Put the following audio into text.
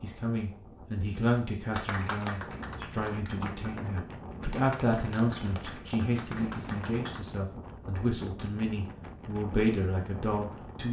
He's coming, and he clung to Catherine's arm, striving to detain her. But at that announcement, she hastily disengaged herself and whistled to Minnie, who obeyed her like a dog.